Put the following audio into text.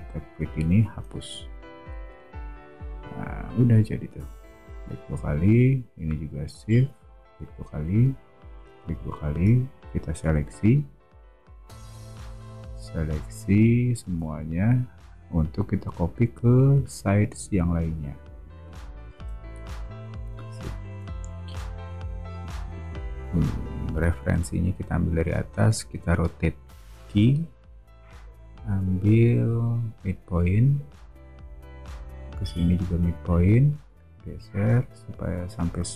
Backbreak ini hapus. Nah, udah jadi tuh. Klik 2 kali, ini juga shift, klik 2 kali, klik 2 kali, kita seleksi semuanya untuk kita copy ke sites yang lainnya. Referensinya kita ambil dari atas, kita rotate key, ambil midpoint, ke sini juga midpoint, geser supaya sampai